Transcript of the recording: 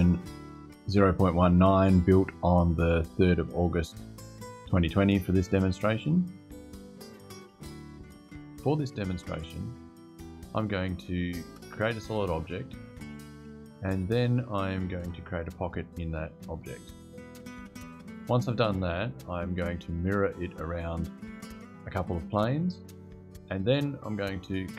0.19 built on the 3rd of August 2020 for this demonstration. For this demonstration, I'm going to create a solid object, and then I'm going to create a pocket in that object. Once I've done that, I'm going to mirror it around a couple of planes, and then I'm going to